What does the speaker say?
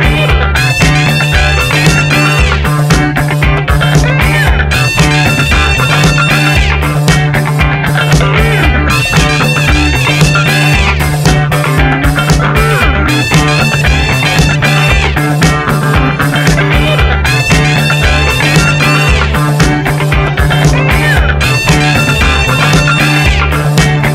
(no speech)